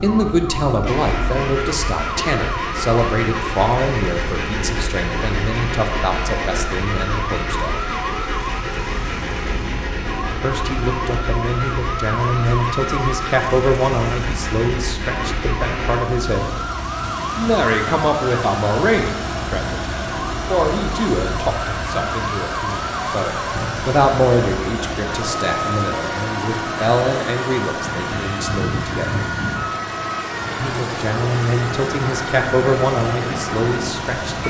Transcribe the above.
In the good town of Blythe there lived a stout tanner, celebrated far and near for feats of strength and many tough bouts at wrestling and the quarterstaff. First he looked up and then he looked down, and then tilting his cap over one eye, he slowly scratched the back part of his head. "Nary come up with a murrain," cried the tanner, for he too had talked himself into a so without more ado each gripped his staff in the middle, and with fell and angry looks they came slowly together. He looked down, and then tilting his cap over one eye, he slowly scratched the